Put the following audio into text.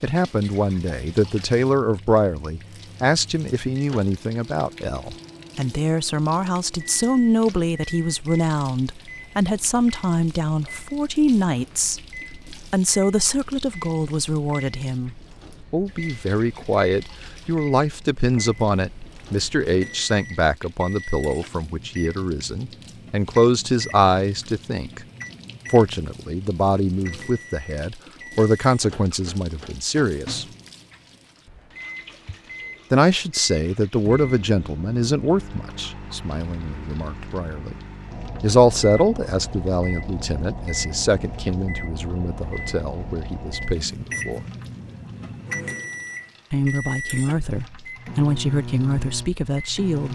It happened one day that the tailor of Brierley asked him if he knew anything about Elle. And there Sir Marhaus did so nobly that he was renowned, and had sometime down 40 knights. And so the circlet of gold was rewarded him. Oh, be very quiet. Your life depends upon it. Mr. H. sank back upon the pillow from which he had arisen, and closed his eyes to think. Fortunately, the body moved with the head, or the consequences might have been serious. Then I should say that the word of a gentleman isn't worth much, smilingly remarked Brierley. Is all settled? Asked the valiant lieutenant as his second came into his room at the hotel where he was pacing the floor. Chamber by King Arthur, and when she heard King Arthur speak of that shield,